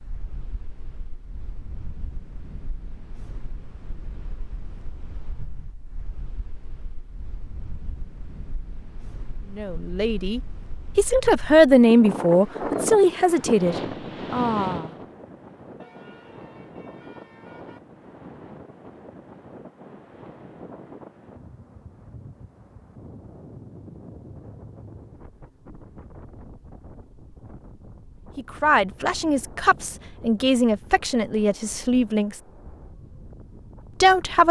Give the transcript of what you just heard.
No, lady. He seemed to have heard the name before, but still he hesitated. Ah. He cried, flashing his cuffs and gazing affectionately at his sleeve links. Don't have